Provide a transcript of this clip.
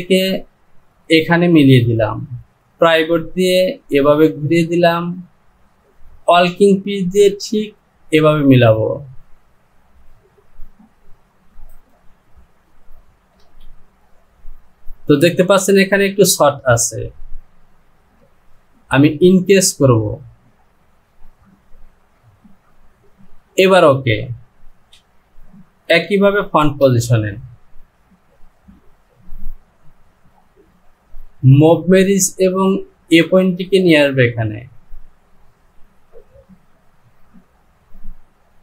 থেকে এখানে মিলিয়ে দিলাম, ট্রাইপড দিয়ে এভাবে ঘুরিয়ে দিলাম, ওয়ার্কিং পিস দিয়ে ঠিক এভাবে মিলাবো। তো দেখতে পাচ্ছেন এখানে একটু শর্ট আছে, আমি ইনকেস করব। এবার ওকে, একইভাবে ফন্ট পজিশনে মুভ মেরিজ এবং এ পয়েন্টটিকে নিয়ে আসবে এখানে,